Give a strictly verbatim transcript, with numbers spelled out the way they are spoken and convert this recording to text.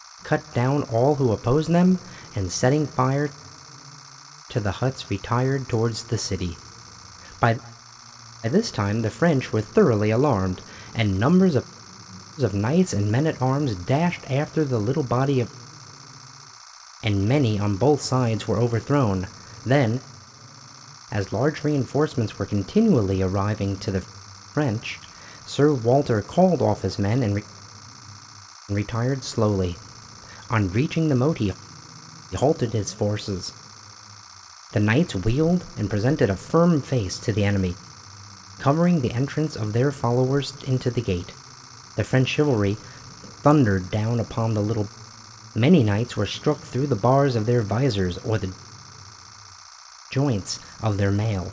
cut down all who opposed them, and setting fire to the huts retired towards the city. By this time the French were thoroughly alarmed, and numbers of, of knights and men-at-arms dashed after the little body of and many on both sides were overthrown. Then, as large reinforcements were continually arriving to the French, Sir Walter called off his men and, re and retired slowly. On reaching the moat, he halted his forces. The knights wheeled and presented a firm face to the enemy, covering the entrance of their followers into the gate. The French chivalry thundered down upon the little. Many knights were struck through the bars of their visors or the joints of their mail.